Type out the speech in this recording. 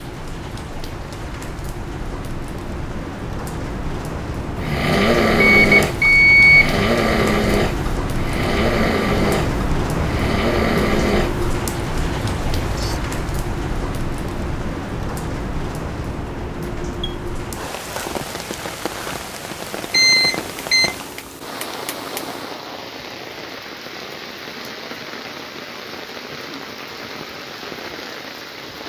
(no speech)